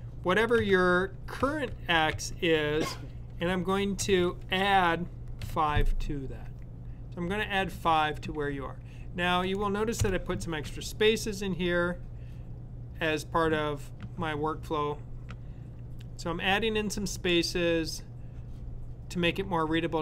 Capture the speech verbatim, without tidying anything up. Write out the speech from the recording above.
whatever your current x is, and I'm going to add five to that. So I'm going to add five to where you are. Now you will notice that I put some extra spaces in here as part of my workflow. So I'm adding in some spaces to make it more readable